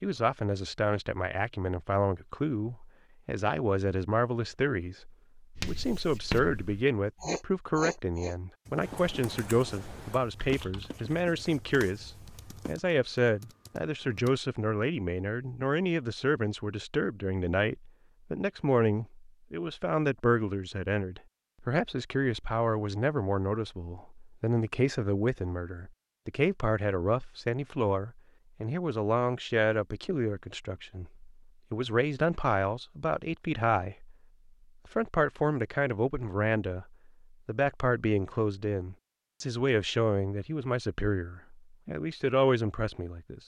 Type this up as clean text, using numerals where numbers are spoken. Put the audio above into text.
He was often as astonished at my acumen in following a clue as I was at his marvelous theories, which seemed so absurd to begin with, yet proved correct in the end. When I questioned Sir Joseph about his papers, his manner seemed curious. As I have said, neither Sir Joseph nor Lady Maynard, nor any of the servants were disturbed during the night, but next morning it was found that burglars had entered. Perhaps his curious power was never more noticeable than in the case of the Withan murder. The cave part had a rough, sandy floor, and here was a long shed of peculiar construction. It was raised on piles, about 8 feet high. The front part formed a kind of open veranda, the back part being closed in. It's his way of showing that he was my superior. At least it always impressed me like this.